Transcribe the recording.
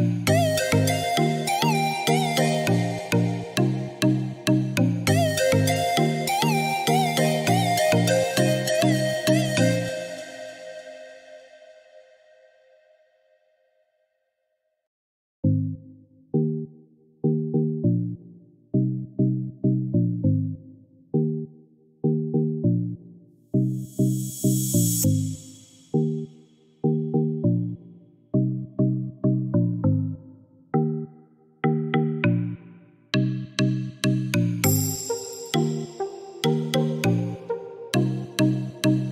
(no speech)